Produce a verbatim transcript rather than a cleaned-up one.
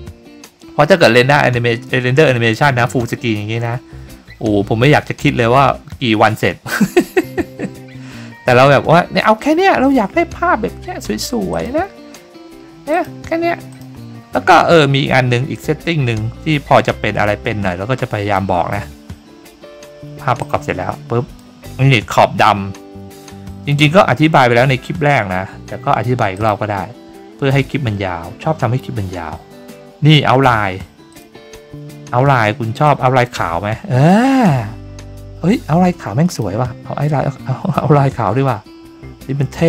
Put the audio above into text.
เพราะถ้าเกิดเรนเดอร์แอนิเมชันเรนเดอร์แอนิเมชันนะฟูลสกรีนอย่างนี้นะโอ้ผมไม่อยากจะคิดเลยว่ากี่วันเสร็จ แต่เราแบบว่าเนี่ยเอาแค่เนี้ยเราอยากได้ภาพแบบแค่สวยๆนะเนี่ยแค่เนี้ยแล้วก็เออมีอันหนึ่งอีกเซตติ้งหนึ่งที่พอจะเป็นอะไรเป็นหน่อยแล้วก็จะพยายามบอกนะภาพประกอบเสร็จแล้วปุ๊บนี่ขอบดำจริงๆก็อธิบายไปแล้วในคลิปแรกนะแต่ก็อธิบายอีกรอบก็ได้เพื่อให้คลิปมันยาวชอบทำให้คลิปมันยาวนี่เอาไลน์เอาไลน์คุณชอบเอาไลน์ขาวไหมเออเฮ้ยเอาไลน์ขาวแม่งสวยว่ะเอาไอ้ไลน์เอาเอาไลน์ขาวดีกว่านี่มันเท่